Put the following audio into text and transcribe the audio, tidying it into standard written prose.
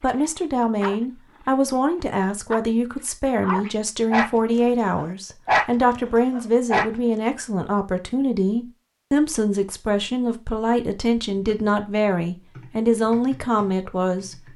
But, Mr. Dalmain, I was wanting to ask whether you could spare me just during 48 hours, and Dr. Brand's visit would be an excellent opportunity." Simpson's expression of polite attention did not vary, and his only comment was,